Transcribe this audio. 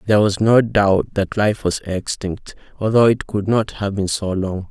There was no doubt that life was extinct, although it could not have been so long.